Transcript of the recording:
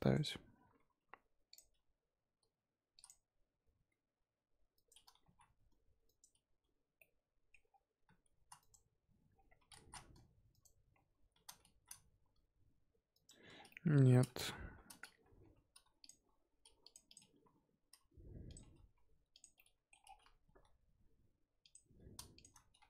ставить. Нет.